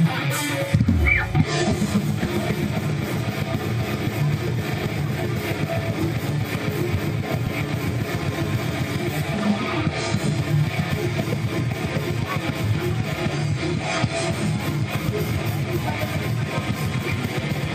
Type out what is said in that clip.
(no speech)